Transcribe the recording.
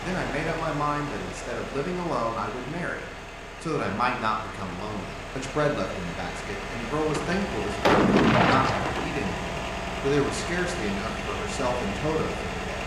Then I made up my mind that instead of living alone, I would marry, so that I might not become lonely. Much bread left in the basket, and the girl was thankful as Toto did not have to eat anything, for there was scarcely enough for herself and Toto.